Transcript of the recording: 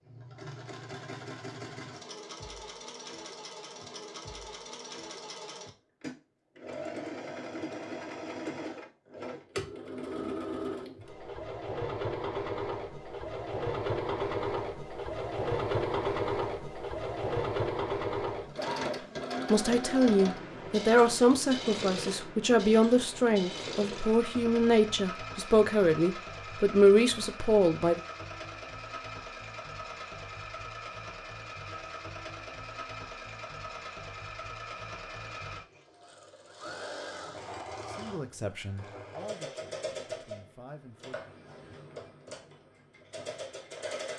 Must I tell you that there are some sacrifices which are beyond the strength of poor human nature? He spoke hurriedly, but Maurice was appalled by single exception. All between 5 and 4.